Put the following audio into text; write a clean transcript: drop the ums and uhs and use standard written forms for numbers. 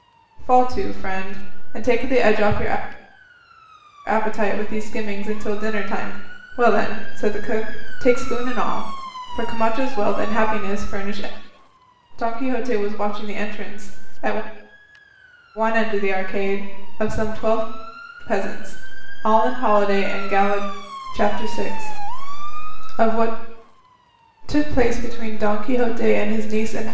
Fall to, friend, and take the edge off your appetite with these skimmings until dinner time. Well then, said the cook, take spoon and all, for Camacho's wealth and happiness furnish. Don Quixote was watching the entrance, at one end of the arcade, of some 12 peasants, all in holiday and gala. Chapter 6. Of what took place between Don Quixote and his niece and